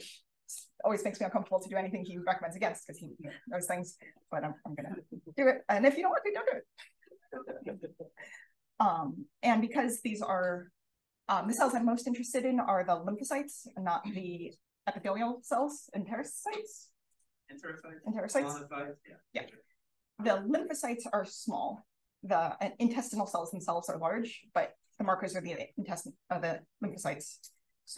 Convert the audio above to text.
always makes me uncomfortable to do anything he recommends against, because he knows things, but I'm gonna do it. And if you don't want to, don't do it. And because these are the cells I'm most interested in are the lymphocytes, and not the epithelial cells, enterocytes. Enterocytes. Yeah. The lymphocytes are small. The intestinal cells themselves are large, but the markers are the lymphocytes.